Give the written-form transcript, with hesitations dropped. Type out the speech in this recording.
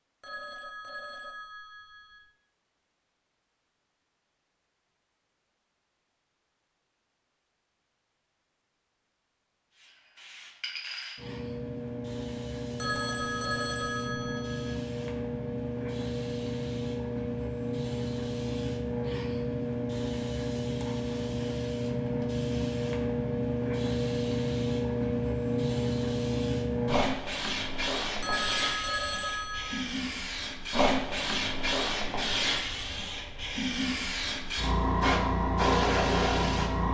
(no speech)